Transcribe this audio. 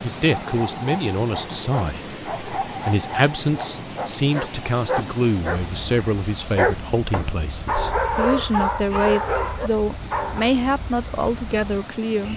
His death caused many an honest sigh, and his absence seemed to cast a gloom over several of his favourite halting places. The vision of their ways, though mayhap not altogether clear,